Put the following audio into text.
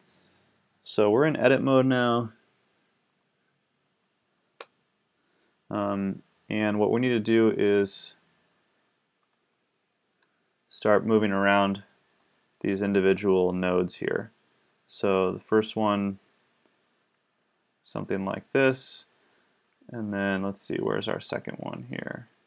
So we're in edit mode now. And what we need to do is start moving around these individual nodes here. So the first one, something like this, and then let's see, where's our second one here?